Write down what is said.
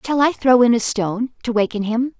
Shall I throw in a stone to waken him?